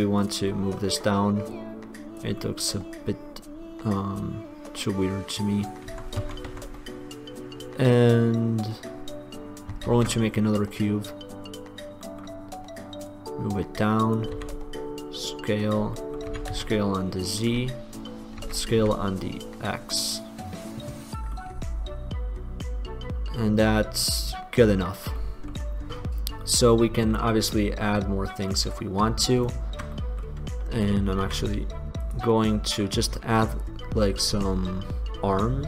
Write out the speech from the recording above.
We want to move this down. It looks a bit too weird to me. And we're going to make another cube. Move it down. Scale. Scale on the Z. Scale on the X. And that's good enough. So we can obviously add more things if we want to. And I'm actually going to just add like some arms.